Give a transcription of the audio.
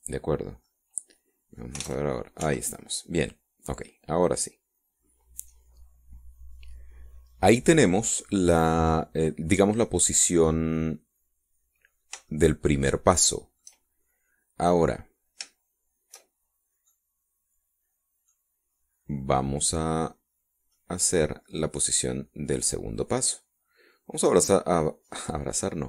¿De acuerdo? Vamos a ver ahora. Ahí estamos. Bien. Ok. Ahora sí. Ahí tenemos digamos, la posición del primer paso. Ahora, vamos a hacer la posición del segundo paso. Vamos a